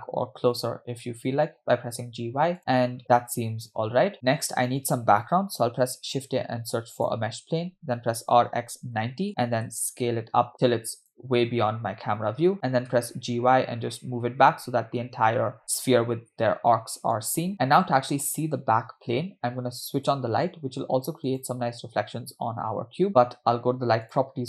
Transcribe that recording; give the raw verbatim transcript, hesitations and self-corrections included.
or closer if you feel like by pressing G Y, and that seems alright. Next, I need some background, so I'll press Shift A and search for a mesh plane, then press R X ninety and then scale it up till it's way beyond my camera view, and then press G Y and just move it back so that the entire sphere with their arcs are seen. And now to actually see the back plane, I'm going to switch on the light, which will also create some nice reflections on our cube, but I'll go to the light properties